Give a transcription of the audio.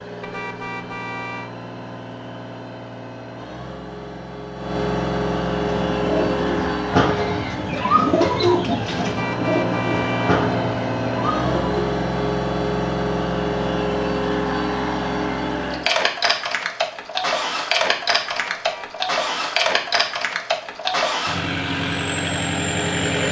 (no speech)